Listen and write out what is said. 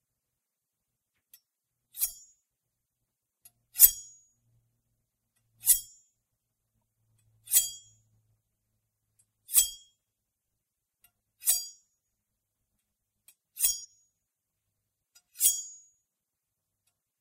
(no speech)